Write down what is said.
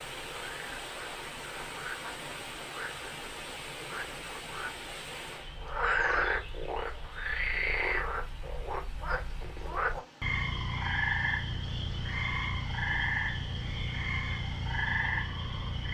(no speech)